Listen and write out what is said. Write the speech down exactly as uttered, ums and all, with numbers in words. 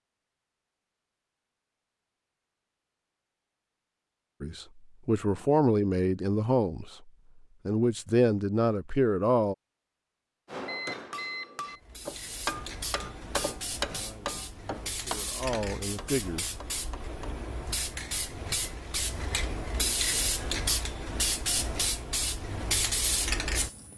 which were formerly made in the homes, and which then did not appear at all. all in the figures.